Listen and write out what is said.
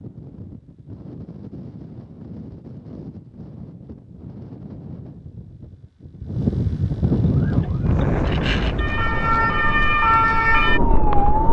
(no speech)